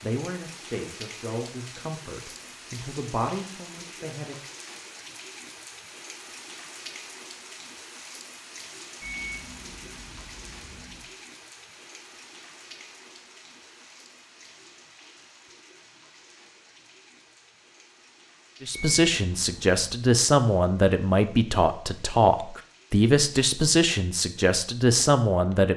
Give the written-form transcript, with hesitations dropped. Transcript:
They were in a state of dull discomfort until the bodies from which they had Disposition suggested to someone that it might be taught to talk. Thievish disposition suggested to someone that it